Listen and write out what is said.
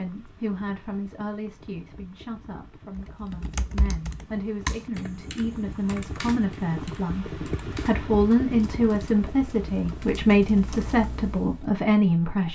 Prince, who had from his earliest youth been shut up from the commerce of men, and who was ignorant even of the most common affairs of life, had fallen into a simplicity which made him susceptible of any impression.